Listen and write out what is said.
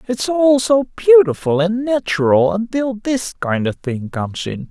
It's all so beautiful and natural until this kind of thing comes in.